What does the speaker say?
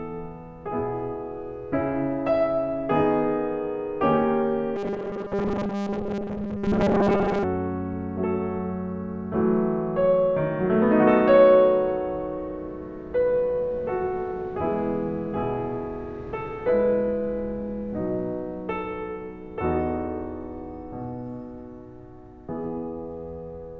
(no speech)